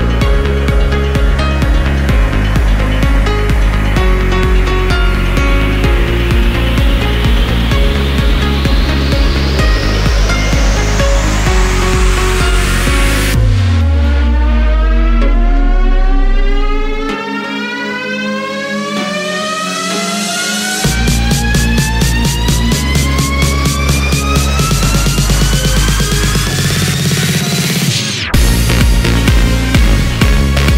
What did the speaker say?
(no speech)